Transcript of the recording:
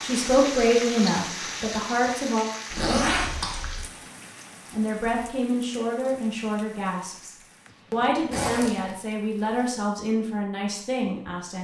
She spoke bravely enough, but the hearts of all, and their breath came in shorter and shorter gasps. Why did the Samiad say we'd let ourselves in for a nice thing? Asked